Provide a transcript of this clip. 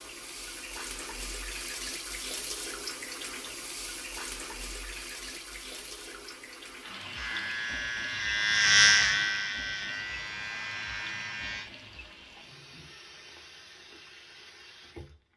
(no speech)